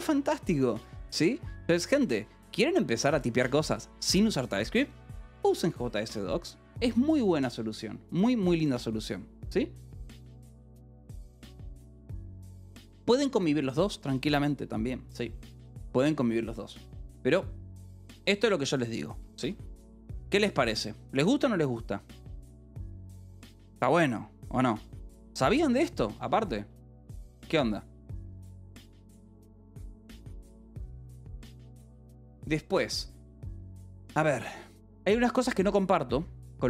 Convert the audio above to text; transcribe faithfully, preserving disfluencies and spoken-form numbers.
fantástico, ¿sí? Entonces, gente, ¿quieren empezar a tipear cosas sin usar TypeScript? Usen J S Docs. Es muy buena solución. Muy, muy linda solución, ¿sí? Pueden convivir los dos tranquilamente también, ¿sí? Pueden convivir los dos. Pero esto es lo que yo les digo, ¿sí? ¿Qué les parece? ¿Les gusta o no les gusta? ¿Está bueno o no? ¿Sabían de esto, aparte? ¿Qué onda? Después, a ver, hay unas cosas que no comparto con